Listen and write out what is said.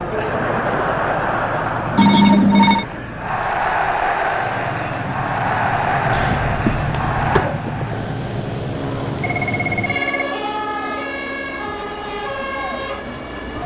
(no speech)